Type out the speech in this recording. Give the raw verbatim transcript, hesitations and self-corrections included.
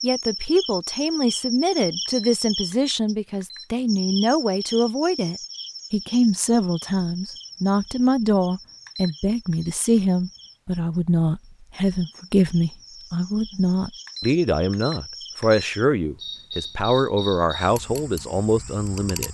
Yet the people tamely submitted to this imposition because they knew no way to avoid it. He came several times, knocked at my door, and begged me to see him, but I would not. Heaven forgive me, I would not. Indeed, I am not, for I assure you, his power over our household is almost unlimited.